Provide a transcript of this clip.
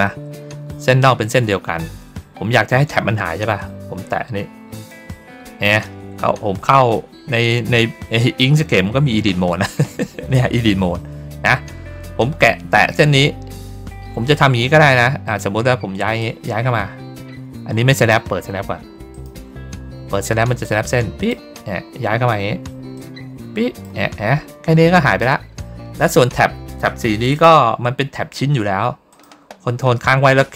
นะเส้นนอกเป็นเส้นเดียวกันผมอยากจะให้แท็บมันหายใช่ป่ะผมแตะนี่เนี่ยผมเข้าในInkscapeมันก็มี Edit Mode นะเนี่ย Edit Mode นะผมแตะเส้นนี้ผมจะทำอย่างนี้ก็ได้นะสมมติว่าผมย้ายเข้ามาอันนี้ไม่ snap เปิด snap ก่อนเปิด snap มันจะ snap เส้นปิ๊บย้ายเข้ามาอย่างนี้ปิ๊บแค่นี้ก็หายไปละและส่วนแท็บสีนี้ก็มันเป็นแท็บชิ้นอยู่แล้วคอนโทรลค้างไว้แล้ว